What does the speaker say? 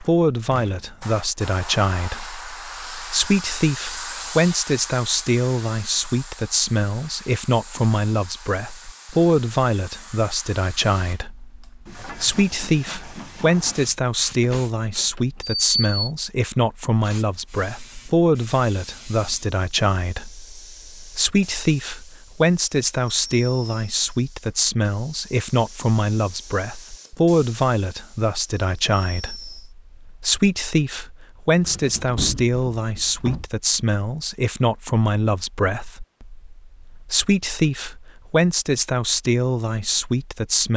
Poor violet, thus did I chide. Sweet thief, whence didst thou steal thy sweet that smells, if not from my love's breath? Poor violet, thus did I chide. Sweet thief, whence didst thou steal thy sweet that smells, if not from my love's breath? Poor violet, thus did I chide. Sweet thief, whence didst thou steal thy sweet that smells, if not from my love's breath? Poor violet, thus did I chide. Sweet thief, whence didst thou steal thy sweet that smells, if not from my love's breath? Sweet thief, whence didst thou steal thy sweet that smells?